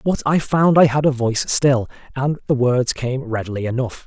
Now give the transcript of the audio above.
But I found I had a voice still, and the words came readily enough.